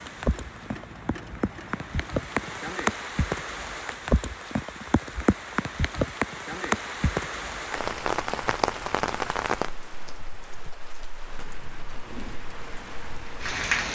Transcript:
(no speech)